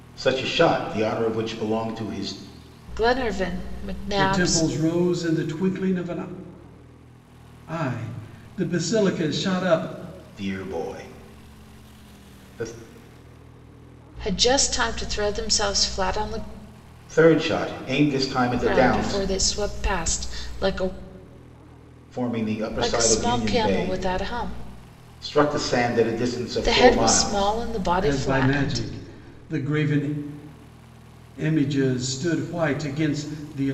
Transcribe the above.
Such a shot, the honor of which belonged to his... Glenarvan McNabbs. The temples rose in the twinkling of an eye. The basilica shot up. Dear boy. Had just time to throw themselves flat on the... Third shot, aimed this time at the downs. Before they swept past, like a... Forming the upper side of Union Bay. Like a small camel without a helm. Struck the sand at a distance of 4 miles. The head was small and the body flattened. As by magic, the graven images stood white against the